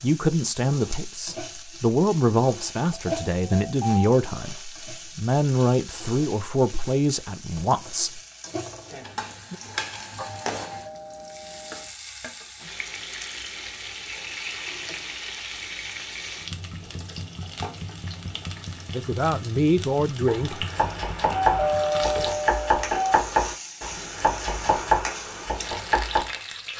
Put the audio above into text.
You couldn't stand the pace. The world revolves faster today than it did in your time. Men write 3 or 4 plays at once. If without meat or drink,